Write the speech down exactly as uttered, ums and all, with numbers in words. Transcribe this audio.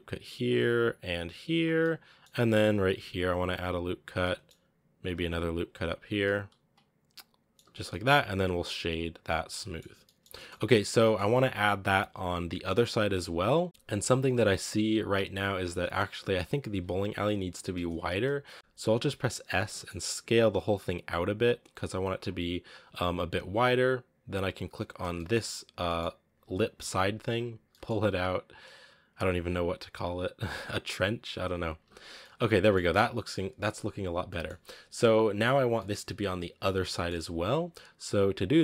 cut here and here. And then right here, I want to add a loop cut, maybe another loop cut up here, just like that. And then we'll shade that smooth. Okay, so I want to add that on the other side as well. And something that I see right now is that actually I think the bowling alley needs to be wider. So I'll just press S and scale the whole thing out a bit because I want it to be um, a bit wider. Then I can click on this uh, lip side thing, pull it out. I don't even know what to call it. A trench? I don't know. Okay, there we go. That looks, that's looking a lot better. So now I want this to be on the other side as well. So to do